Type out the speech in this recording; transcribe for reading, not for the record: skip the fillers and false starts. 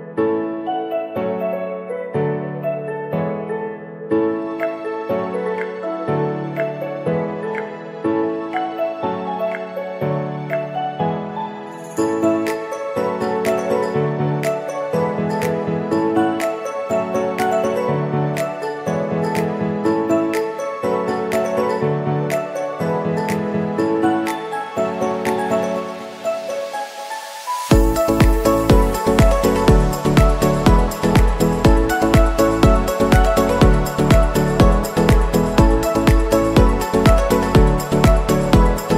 (no speech)